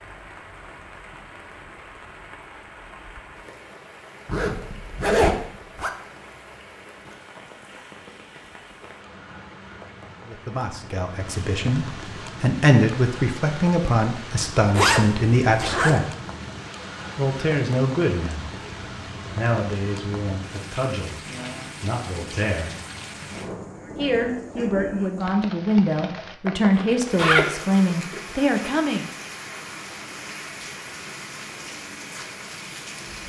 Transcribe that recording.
The Moscow exhibition, and ended with reflecting upon astonishment in the abstract. Voltaire is no good now. Nowadays we want a cudgel, not Voltaire. Here, Hubert, who had gone to the window, returned hastily, exclaiming, "They are coming!"